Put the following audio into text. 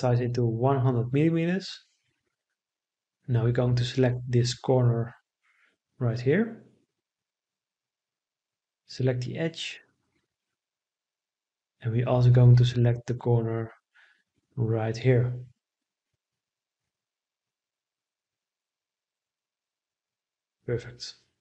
size into 100 millimeters. Now we're going to select this corner right here. Select the edge. And we're also going to select the corner right here. Perfect.